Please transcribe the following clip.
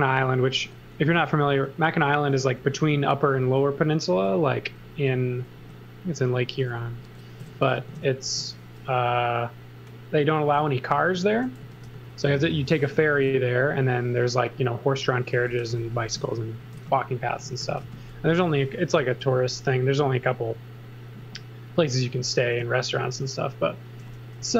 Island, which, if you're not familiar, Mackinac Island is like between Upper and Lower Peninsula, like it's in Lake Huron, but it's they don't allow any cars there, so you take a ferry there, and then there's like, you know, horse-drawn carriages and bicycles and walking paths and stuff. And it's like a tourist thing. There's only a couple places you can stay and restaurants and stuff, but it's